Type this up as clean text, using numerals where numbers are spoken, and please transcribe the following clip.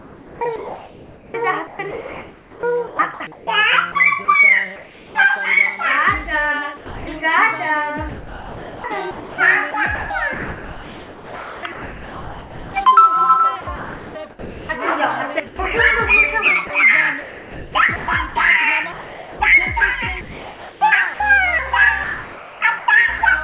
(no speech)